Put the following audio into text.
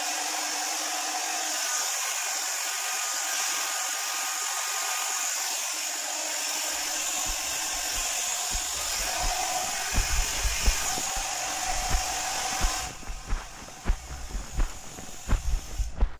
(no speech)